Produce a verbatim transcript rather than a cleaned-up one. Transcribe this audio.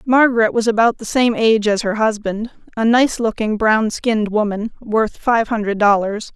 Margaret was about the same age as her husband, a nice-looking, brown-skinned woman, worth five hundred dollars.